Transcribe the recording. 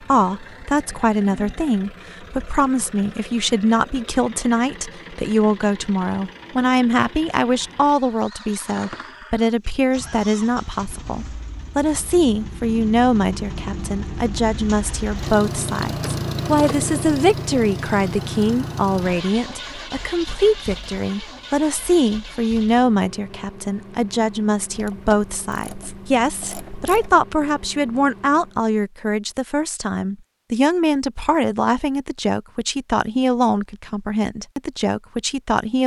"Ah, that's quite another thing. But promise me, if you should not be killed tonight, that you will go tomorrow." "When I am happy, I wish all the world to be so, but it appears that is not possible." "Let us see, for you know, my dear captain, a judge must hear both sides." "Why, this is a victory!" cried the king, all radiant. "A complete victory." "Let us see, for you know, my dear captain, a judge must hear both sides." "Yes, but I thought perhaps you had worn out all your courage the first time." The young man departed, laughing at the joke which he thought he alone could comprehend.